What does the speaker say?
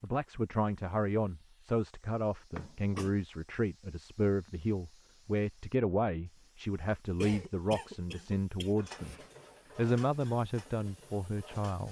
The blacks were trying to hurry on so as to cut off the kangaroo's retreat at a spur of the hill, where, to get away, she would have to leave the rocks and descend towards them, as a mother might have done for her child.